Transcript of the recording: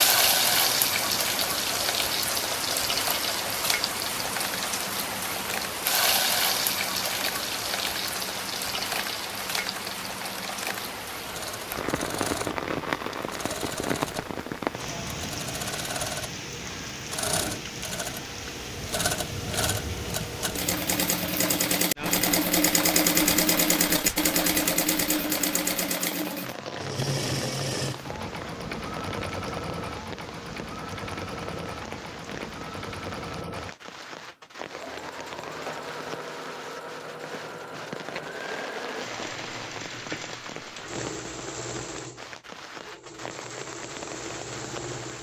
(no speech)